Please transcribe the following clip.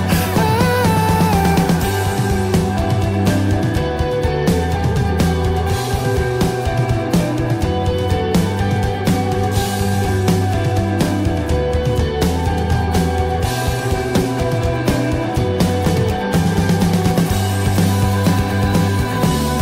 (no speech)